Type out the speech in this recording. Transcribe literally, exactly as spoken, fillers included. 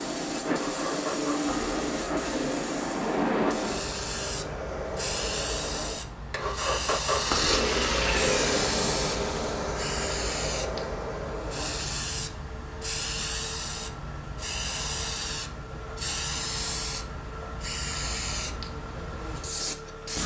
(no speech)